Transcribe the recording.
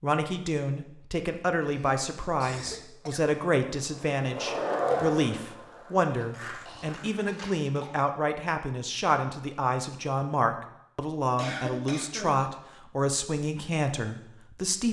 Ronicky-Dune, taken utterly by surprise, was at a great disadvantage. Relief, wonder, and even a gleam of outright happiness shot into the eyes of John Mark, along at a loose trot or a swinging canter. The steep